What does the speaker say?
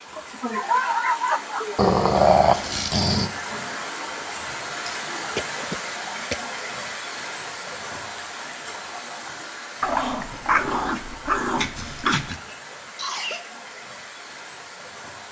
(no speech)